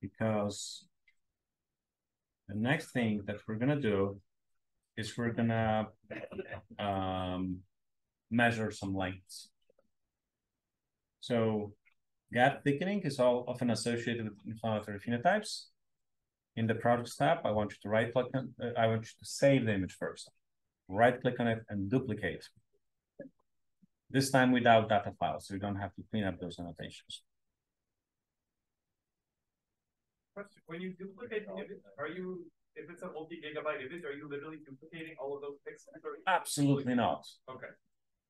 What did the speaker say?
because the next thing that we're gonna do is we're gonna measure some lengths. So gap thickening is all often associated with inflammatory phenotypes. In the projects tab, I want you to right-click on, I want you to save the image first. Right-click on it and duplicate. This time without data files, so you don't have to clean up those annotations. When you duplicate the image, are you, if it's a multi-gigabyte image, are you literally duplicating all of those pixels? Absolutely not. Okay.